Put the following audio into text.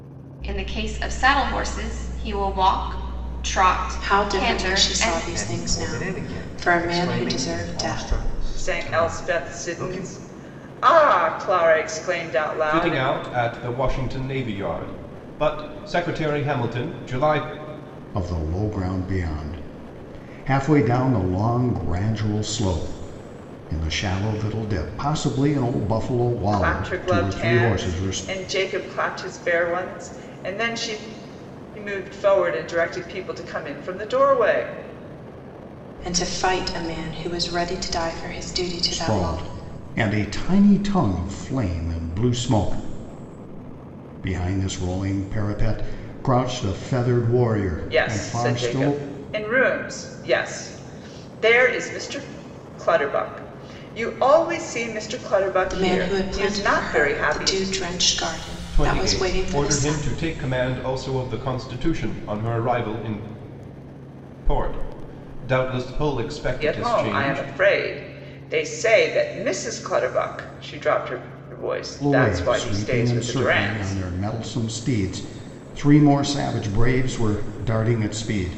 In the case of saddle horses, he will walk, trot, how differently she saw these things now, for a man who deserved death. Sang Elspeth Siddons. Ah, Clara exclaimed out loud. Fitting out at the Washington Navy Yard. But Secretary Hamilton, July... of the low ground beyond. Halfway down the long, gradual slope, in the shallow little dip, possibly an old buffalo wallow, 2 or 3 horses were... And Jacob clapped his bare ones, and then she moved forward and directed people to come in from the doorway. And to fight a man who was ready to die for his duty to that law. And a tiny tongue of flame and blue smoke. Behind this rolling parapet crouched a feathered warrior. Yes, said Jacob. In rooms, yes. There is Mr. Clutterbuck. You always see Mr. Clutterbuck here. He is not very happy. The dew-drenched garden that was waiting for ordered him to take command also of the Constitution on her arrival in port. Doubtless Hull expected this change. I am afraid. They say that Mrs. Clutterbuck, she dropped her voice, that's why he stays with the Durants. On their mettlesome steeds, 3 more savage braves were darting at speed.